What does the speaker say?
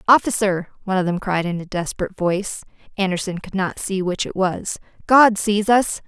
"Officer!" one of them cried in a desperate voice. Anderson could not see which it was. "God sees us!